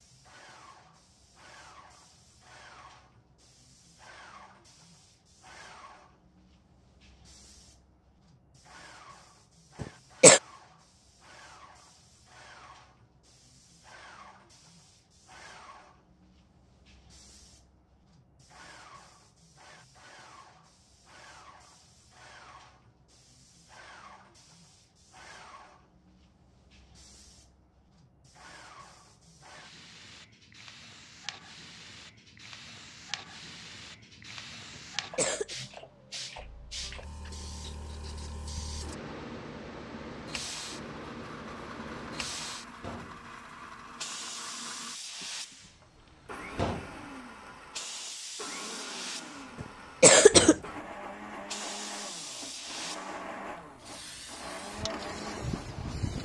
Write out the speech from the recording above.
(no speech)